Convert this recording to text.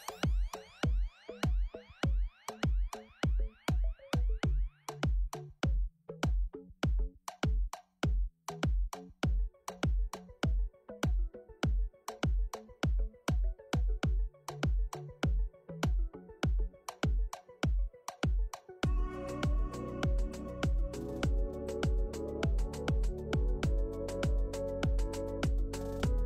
(no speech)